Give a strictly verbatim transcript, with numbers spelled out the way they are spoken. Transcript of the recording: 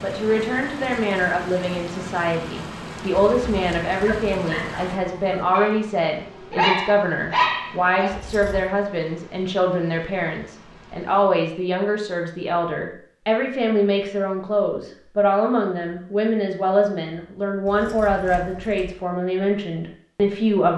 but to return to their manner of living in society. The oldest man of every family, as has been already said, is its governor. Wives serve their husbands, and children their parents, and always the younger serves the elder. Every family makes their own clothes, but all among them, women as well as men, learn one or other of the trades formerly mentioned, and a few of